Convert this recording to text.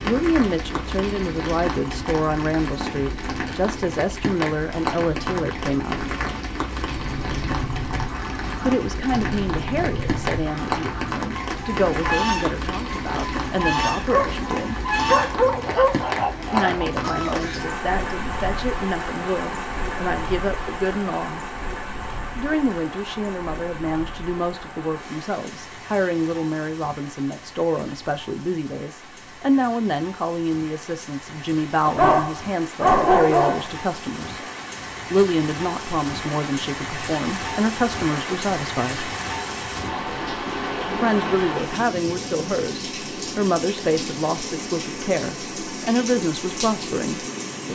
William Mitchell turned into the dry goods store on Randall Street, just as Esther Miller and Ella Taylor came out. "But it was kind of mean to Harriet," said Annie dutifully, "to go with her and get her talked about, and then drop her as she did. And I made up my mind that if that didn't fetch it, nothing would, and I'd give up for good and all." During the winter, she and her mother had managed to do most of the work themselves, hiring little Mary Robinson next door on especially busy days, and now and then calling in the assistance of Jimmy Ballard and his hand sled to carry orders to customers. Lillian had not promised more than she could perform, and her customers were satisfied. Friends really worth having were still hers. Her mother's face had lost its look of care, and her business was prospering.